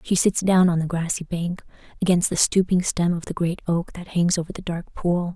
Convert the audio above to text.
She sits down on the grassy bank, against the stooping stem of the great oak that hangs over the dark pool.